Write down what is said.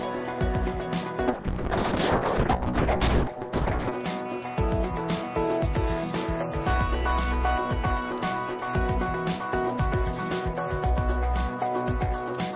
(no speech)